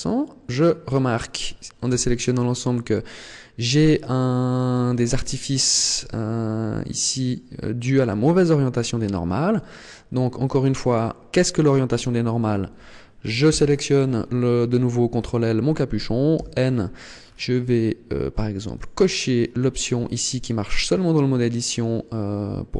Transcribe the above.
Je remarque, en désélectionnant l'ensemble, que j'ai un des artifices ici dû à la mauvaise orientation des normales. Donc encore une fois, qu'est-ce que l'orientation des normales? Je sélectionne de nouveau CTRL-L mon capuchon, N, je vais par exemple cocher l'option ici qui marche seulement dans le mode édition pour